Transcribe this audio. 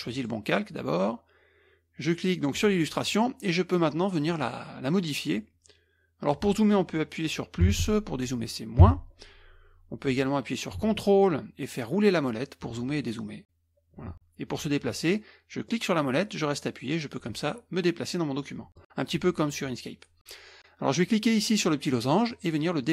Je choisis le bon calque d'abord, je clique donc sur l'illustration, et je peux maintenant venir la modifier. Alors pour zoomer, on peut appuyer sur plus, pour dézoomer c'est moins. On peut également appuyer sur CTRL et faire rouler la molette pour zoomer et dézoomer. Voilà. Et pour se déplacer, je clique sur la molette, je reste appuyé, je peux comme ça me déplacer dans mon document. Un petit peu comme sur Inkscape. Alors je vais cliquer ici sur le petit losange et venir le déplacer.